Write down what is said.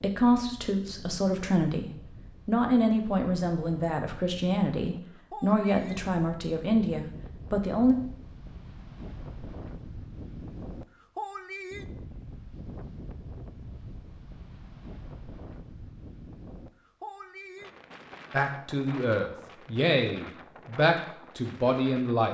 It constitutes a sort of Trinity, not in any point resembling that of Christianity, nor yet the Trimurti of India, but the only back to the earth, yea, back to body and life.